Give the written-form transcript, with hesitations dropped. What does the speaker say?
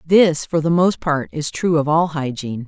This, for the most part, is true of all hygiene.